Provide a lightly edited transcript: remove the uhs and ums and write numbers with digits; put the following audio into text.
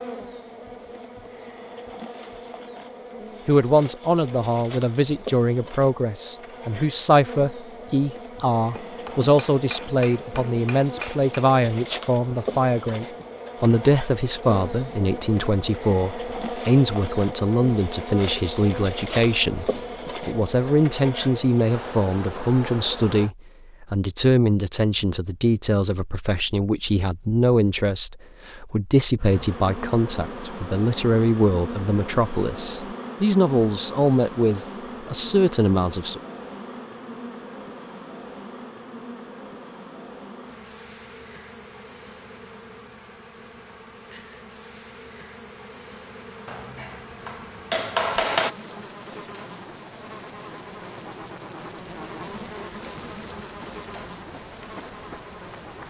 who had once honoured the hall with a visit during a progress, and whose cipher E.R. was also displayed upon the immense plate of iron which formed the fire-grate. On the death of his father in 1824, Ainsworth went to London to finish his legal education, but whatever intentions he may have formed of humdrum study and determined attention to the details of a profession in which he had no interest, were dissipated by contact with the literary world of the metropolis. These novels all met with a certain amount of success.